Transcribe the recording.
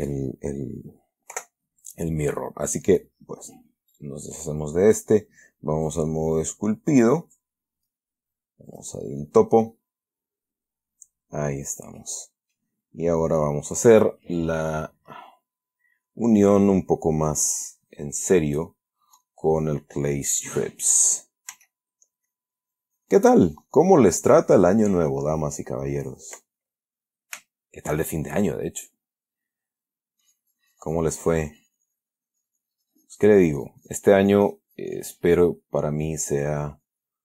el mirror. Así que pues nos deshacemos de este. Vamos al modo esculpido. Vamos a un topo. Ahí estamos. Y ahora vamos a hacer la unión un poco más en serio con el Clay Strips. ¿Qué tal? ¿Cómo les trata el año nuevo, damas y caballeros? ¿Qué tal de fin de año, de hecho? ¿Cómo les fue? Pues, ¿qué le digo? Este año espero para mí sea